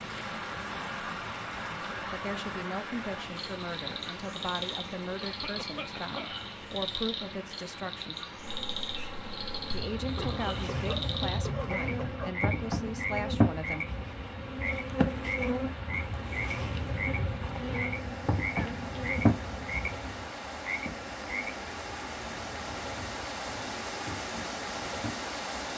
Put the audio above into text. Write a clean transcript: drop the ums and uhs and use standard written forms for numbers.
That there should be no conviction for murder until the body of the murdered person is found, or proof of its destruction. The agent took out his big clasp knife and recklessly slashed one of them.